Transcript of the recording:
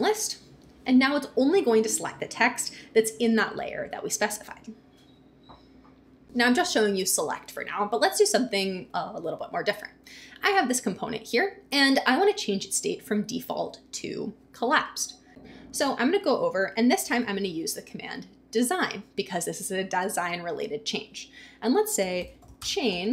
list. And now it's only going to select the text that's in that layer that we specified. Now I'm just showing you select for now, but let's do something a little bit more different. I have this component here and I want to change its state from default to collapsed. So I'm going to go over, and this time I'm going to use the command design because this is a design related change. And let's say change